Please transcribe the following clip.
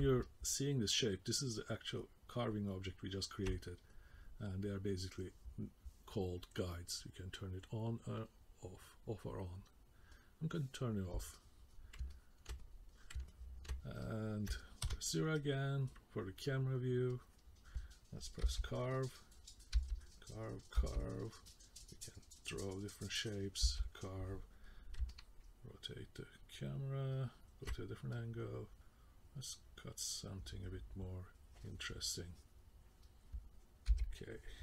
You're seeing this shape. This is the actual carving object we just created, and they are basically called guides. You can turn it on or off or on. I'm going to turn it off, and 0 again for the camera view. Let's press carve, carve, carve. We can draw different shapes, carve, rotate the camera, go to a different angle. Let's cut something a bit more interesting. Okay,